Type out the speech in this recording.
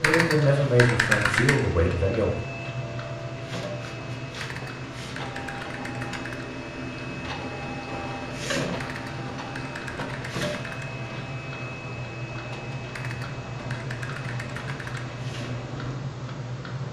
They never made the thing feel the way they are.